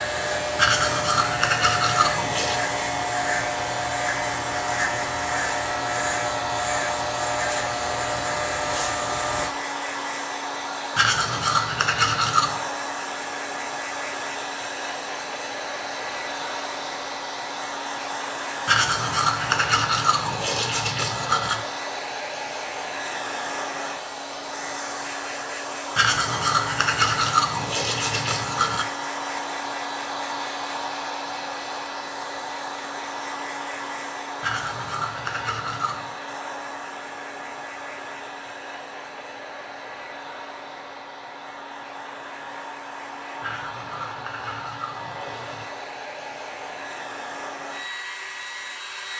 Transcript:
(no speech)